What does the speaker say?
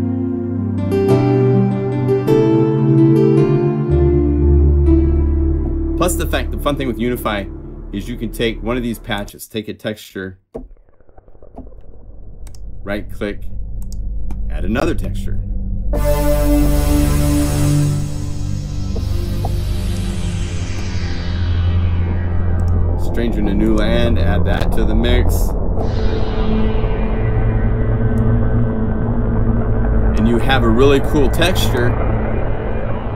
Plus the fun thing with Unify is you can take one of these patches, take a texture, right click, add another texture. Stranger in a New Land, add that to the mix. And you have a really cool texture